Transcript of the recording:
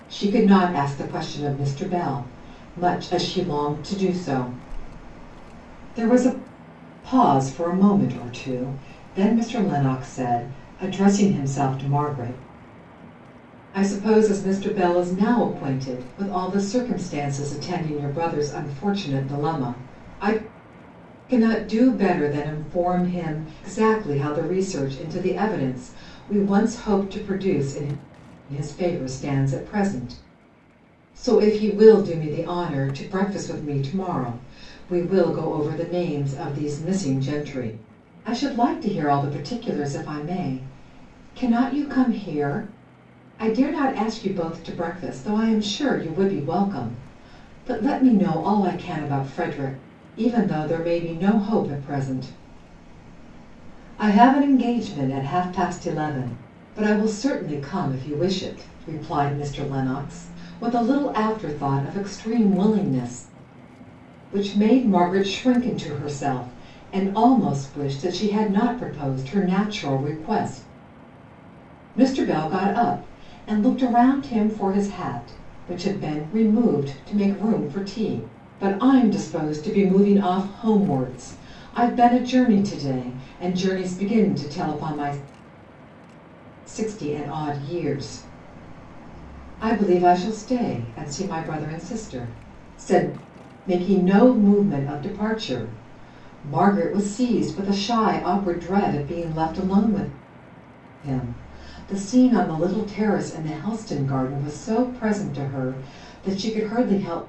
She could not ask the question of Mr. Bell, much as she longed to do so. There was a pause for a moment or two. Then Mr. Lennox said, addressing himself to Margaret, "I suppose as Mr. Bell is now acquainted with all the circumstances attending your brother's unfortunate dilemma, I cannot do better than inform him exactly how the research into the evidence we once hoped to produce in his favor stands at present. So if he will do me the honor to breakfast with me tomorrow, we will go over the names of these missing gentry. I should like to hear all the particulars if I may. Cannot you come here? I dare not ask you both to breakfast, though I am sure you would be welcome. But let me know all I can about Frederick, even though there may be no hope at present. I have an engagement at 11:30, but I will certainly come if you wish it," replied Mr. Lennox, with a little afterthought of extreme willingness, which made Margaret shrink into herself and almost wish that she had not proposed her natural request. Mr. Bell got up and looked around him for his hat, which had been removed to make room for tea. "But I'm disposed to be moving off homewards. I've been a journey today, and journeys begin to tell upon my 60 and odd years. I believe I shall stay and see my brother and sister," said, making no movement of departure. Margaret was seized with a shy, awkward dread of being left alone with him. The scene on the little terrace in the Helston garden was so present to her that she could hardly help